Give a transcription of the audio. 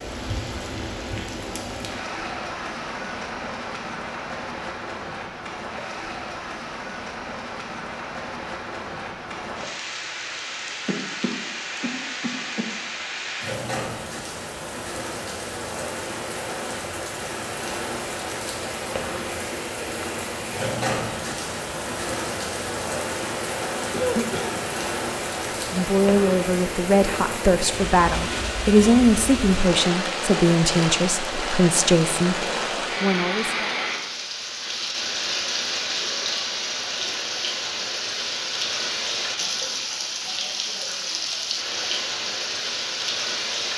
Boil over with the red-hot thirst for battle. It is only a sleeping potion, said the enchantress, Prince Jason. One always...